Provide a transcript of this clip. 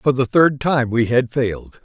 For the third time we had failed.